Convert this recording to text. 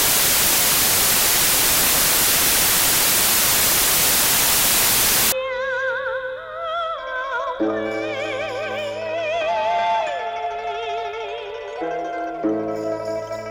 (no speech)